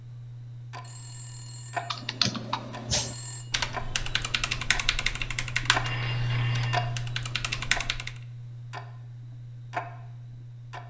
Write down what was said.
(no speech)